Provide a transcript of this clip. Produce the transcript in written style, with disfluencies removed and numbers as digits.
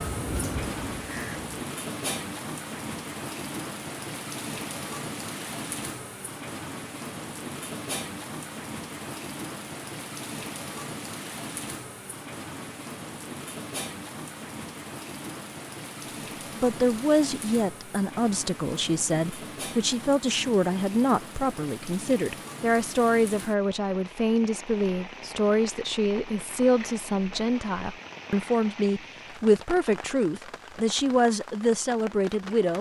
But there was yet an obstacle, she said, which she felt assured I had not properly considered. There are stories of her which I would fain disbelieve, stories that she is sealed to some Gentile. Informed me with perfect truth that she was the celebrated widow